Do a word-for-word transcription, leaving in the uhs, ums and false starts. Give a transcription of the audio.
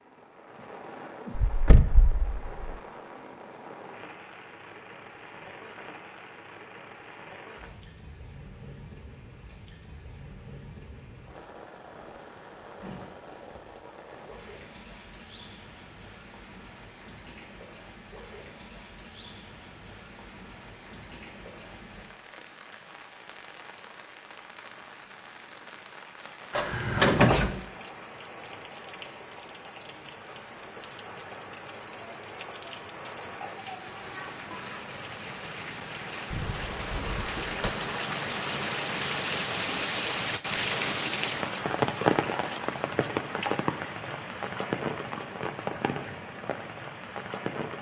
(no speech)